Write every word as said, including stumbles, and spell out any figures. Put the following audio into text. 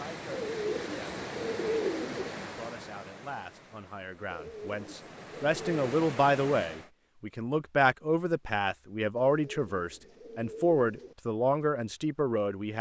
brought us out at last on higher ground, whence, resting a little by the way, we can look back over the path we have already traversed and forward to the longer and steeper road we